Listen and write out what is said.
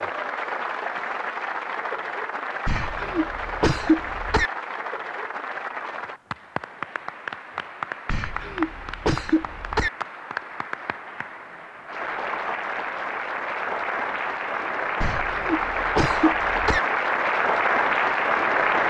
(no speech)